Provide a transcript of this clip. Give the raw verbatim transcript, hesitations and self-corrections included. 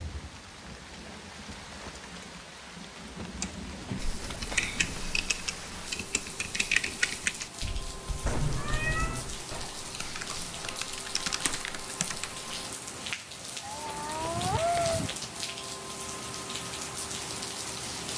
(no speech)